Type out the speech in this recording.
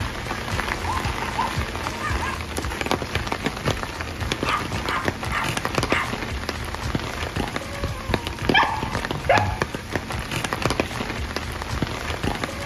(no speech)